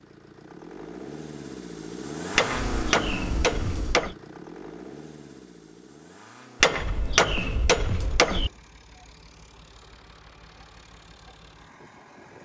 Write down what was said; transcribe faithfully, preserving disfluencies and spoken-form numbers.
(no speech)